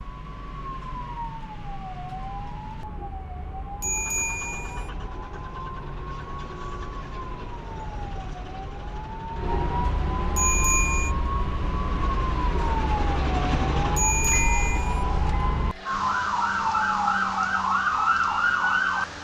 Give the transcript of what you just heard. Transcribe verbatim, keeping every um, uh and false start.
(no speech)